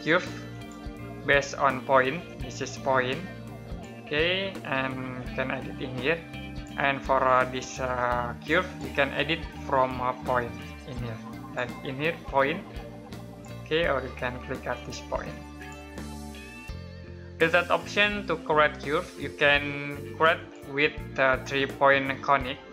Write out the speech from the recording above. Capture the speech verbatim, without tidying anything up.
curve based on point. This is point. Okay, and you can edit in here. And for uh, this uh, curve, you can edit from a point in here, like in here, point. Okay, or you can click at this point. There's that option to create curve. You can create with uh, three point conic.